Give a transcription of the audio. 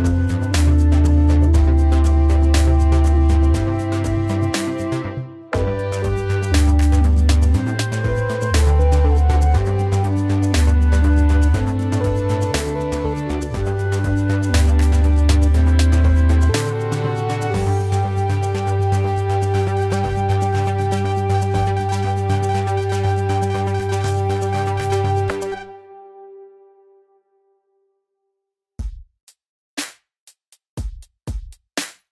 (no speech)